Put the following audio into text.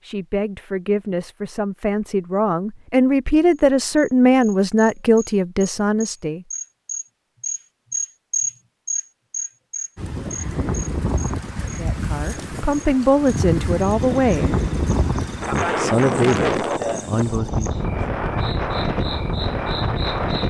She begged forgiveness for some fancied wrong and repeated that a certain man was not guilty of dishonesty. That car, pumping bullets into it all the way. Son of David, on both beaches.